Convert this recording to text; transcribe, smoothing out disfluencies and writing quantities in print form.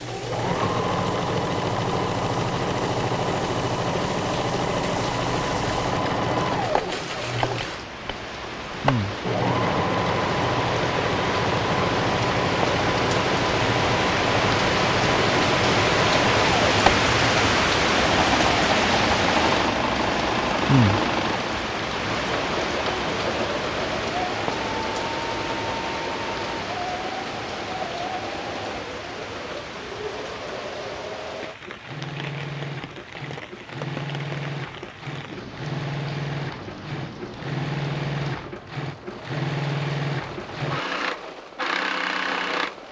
(no speech)